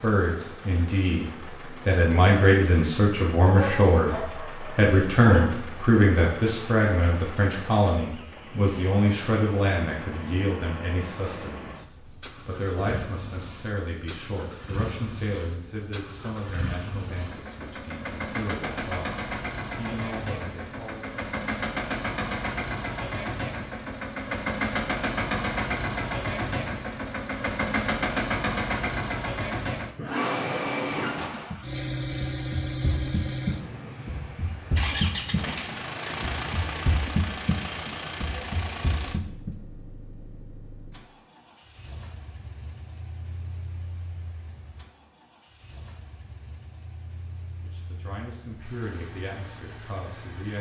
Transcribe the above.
Birds, indeed, that had migrated in search of warmer shores, had returned, proving that this fragment of the French colony was the only shred of land that could yield them any sustenance. But their life must necessarily be short. The Russian sailors exhibited some of their national dances, which gained considerable applause, even although they followed the dryness and purity of the atmosphere caused to